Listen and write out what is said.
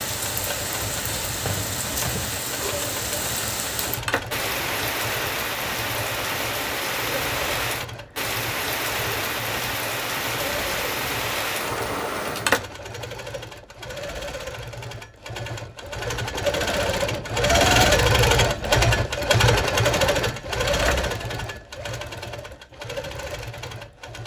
(no speech)